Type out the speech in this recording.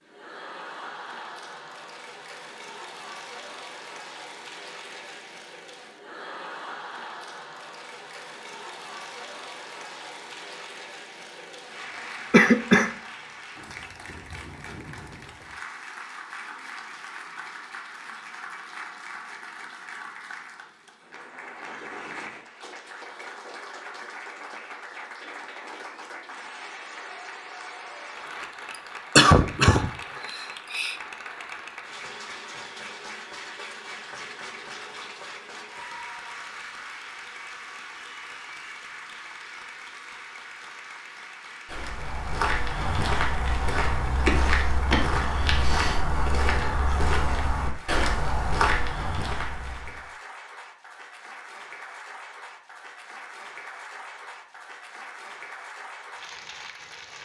(no speech)